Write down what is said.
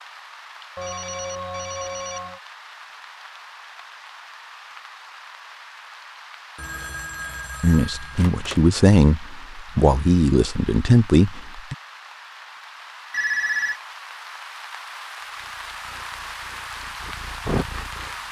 Earnest in what she was saying, while he listened intently.